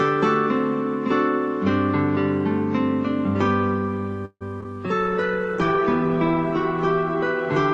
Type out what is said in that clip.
(no speech)